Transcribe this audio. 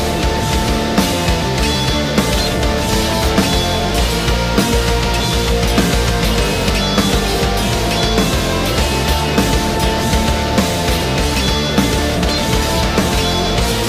(no speech)